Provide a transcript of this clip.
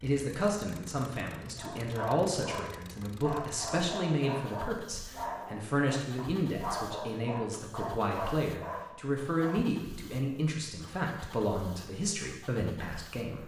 It is the custom in some families to enter all such records in a book especially made for the purpose, and furnished with an index which enables the Kokwai player to refer immediately to any interesting fact belonging to the history of any past game.